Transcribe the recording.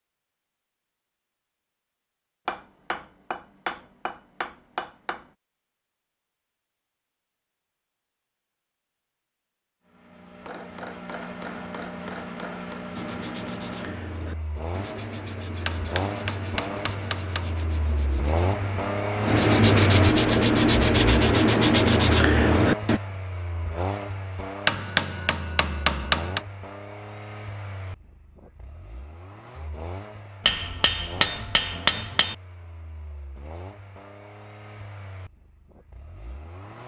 (no speech)